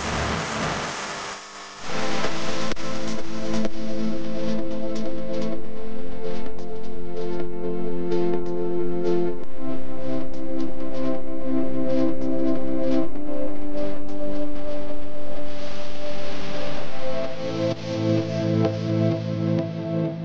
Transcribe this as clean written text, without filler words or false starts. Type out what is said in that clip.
(no speech)